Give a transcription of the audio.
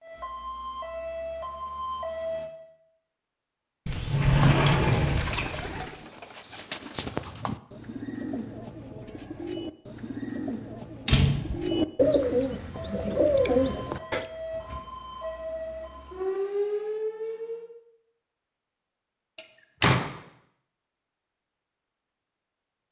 (no speech)